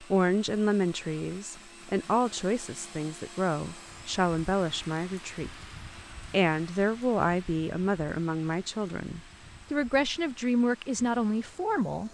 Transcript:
Orange and lemon trees, and all choicest things that grow, shall embellish my retreat. And there will I be a mother among my children. The regression of dream work is not only formal,